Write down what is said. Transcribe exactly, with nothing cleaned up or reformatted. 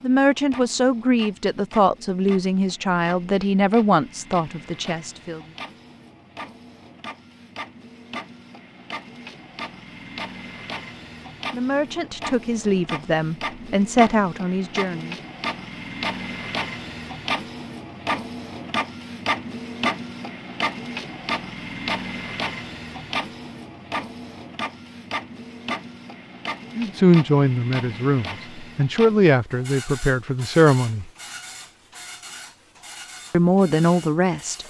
The merchant was so grieved at the thoughts of losing his child that he never once thought of the chest filled with it. The merchant took his leave of them and set out on his journey. He soon joined them at his rooms, and shortly after they prepared for the ceremony. More than all the rest,